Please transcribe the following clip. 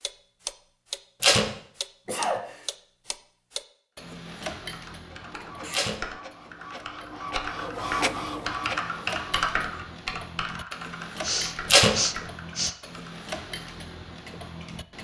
(no speech)